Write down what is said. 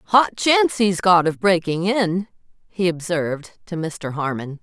"Hot chance he's got of breaking in," he observed to Mr. Harmon.